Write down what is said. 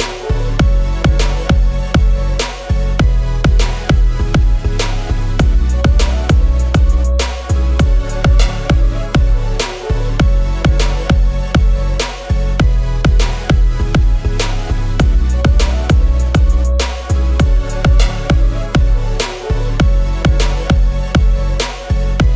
(no speech)